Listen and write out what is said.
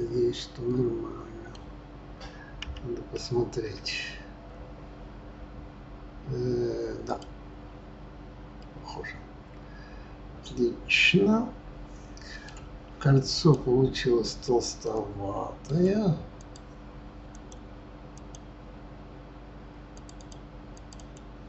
что нормально. Надо посмотреть. Да, похоже. Отлично. Кольцо получилось толстоватое.